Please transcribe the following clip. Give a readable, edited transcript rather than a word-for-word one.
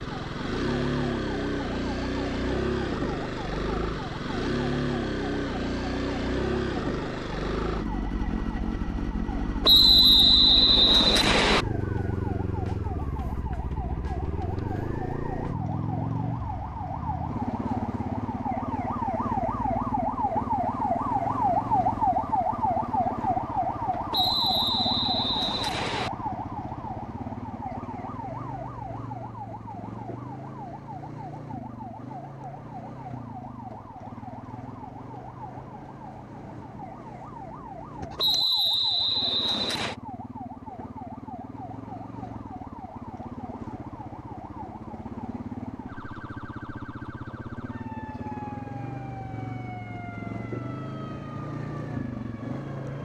(no speech)